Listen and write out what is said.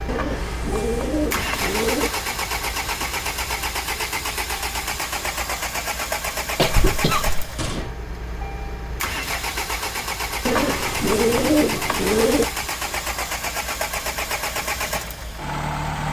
(no speech)